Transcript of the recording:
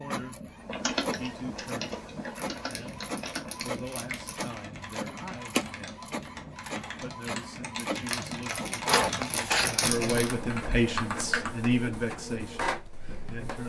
corner into Kirby. And for the last time, their eyes met. But noticing that she was looking, he turned her away with impatience and even vexation.